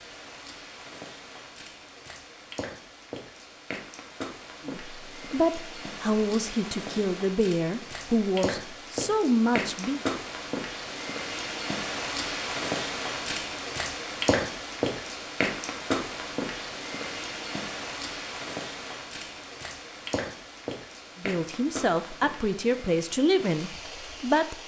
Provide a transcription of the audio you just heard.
But how was he to kill the bear who was so much big? Build himself a prettier place to live in. But